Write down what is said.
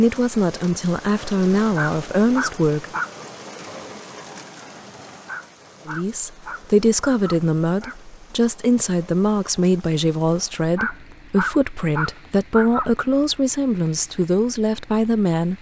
It was not until after an hour of earnest work they discovered in the mud, just inside the marks made by Gevrol's tread, a footprint that bore a close resemblance to those left by the man